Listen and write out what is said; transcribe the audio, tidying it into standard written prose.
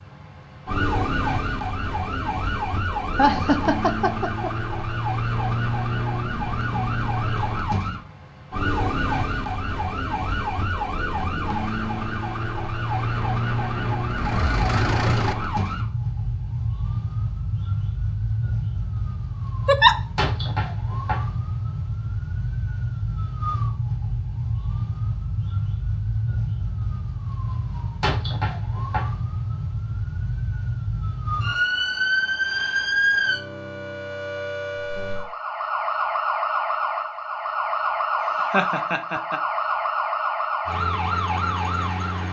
(no speech)